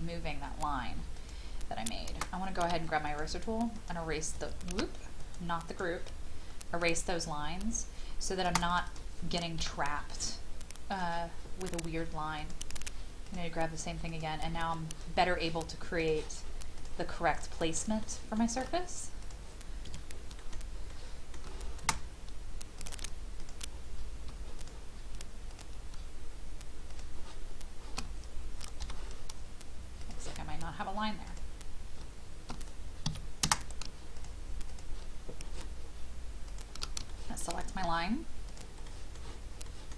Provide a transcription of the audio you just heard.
moving that line that I made. I want to go ahead and grab my eraser tool and erase the, not the group, erase those lines so that I'm not getting trapped with a weird line. I'm going to grab the same thing again, and now I'm better able to create the correct placement for my surface. Looks like I might not have a line there. I'm going to select my line.